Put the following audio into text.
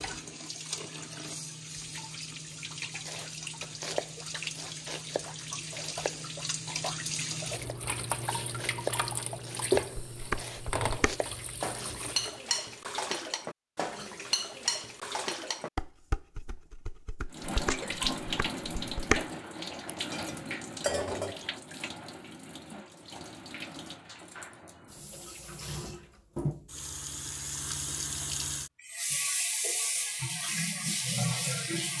(no speech)